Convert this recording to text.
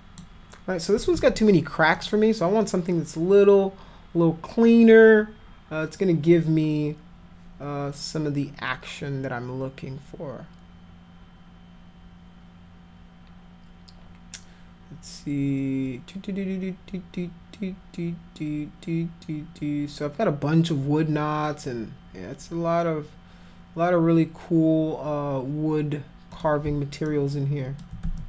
All right, so this one's got too many cracks for me, so I want something that's a little cleaner. It's gonna give me some of the action that I'm looking for. Let's see. So I've got a bunch of wood knots, and yeah, it's a lot of really cool wood carving materials in here.